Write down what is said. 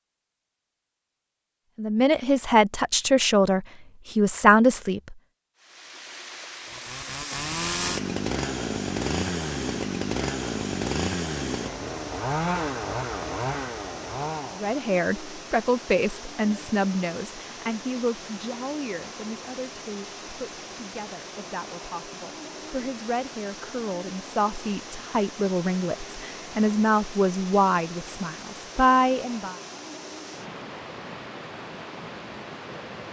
And the minute his head touched her shoulder, he was sound asleep. Red-haired, freckled-faced, and snub-nosed, and he looked jollier than the other two put together, if that were possible, for his red hair curled in saucy, tight little ringlets, and his mouth was wide with smiles. By and by